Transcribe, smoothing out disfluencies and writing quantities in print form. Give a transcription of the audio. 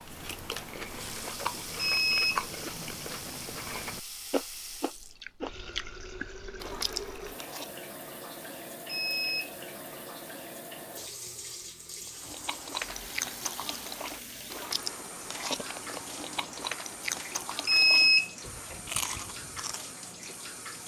(no speech)